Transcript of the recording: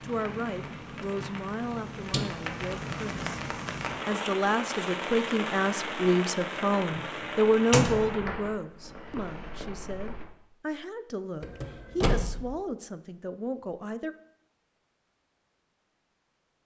To our right rose mile after mile of red cliffs. As the last of the quaking asp leaves have fallen, there were no golden groves. "Ma," she said, "I had to look. He has swallowed something that won't go either